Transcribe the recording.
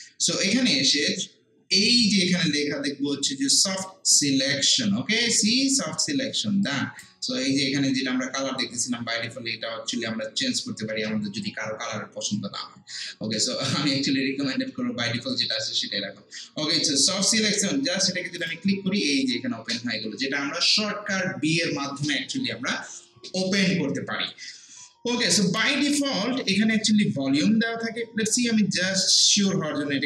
so এখানে এসে এই যে এখানে লেখা দেখবো হচ্ছে যে সফট সিলেকশন ওকে C soft selection done so এই যে এখানে যেটা আমরা কালার দেখতেছিলাম বাই ডিফল্ট এটা অ্যাকচুয়ালি আমরা চেঞ্জ করতে পারি আমাদের যদি কারো কালার পছন্দ না হয় ওকে সো আমি অ্যাকচুয়ালি রিকমেন্ডেড করব বাই ডিফল্ট যেটা আছে সেটাই রাখো okay so soft selection just এটাকে যদি আমি ক্লিক করি এই যে এখানে ওপেন হয়ে গেল যেটা আমরা শর্টকাট বি এর মাধ্যমে অ্যাকচুয়ালি আমরা ওপেন করতে পারি ওকে সো বাই ডিফল্ট এখানে অ্যাকচুয়ালি ভলিউম দেওয়া থাকে লেটস সি আমি জাস্ট শিওর হওয়ার জন্য